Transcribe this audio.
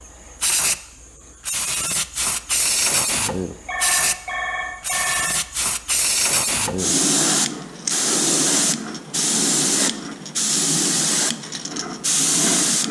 (no speech)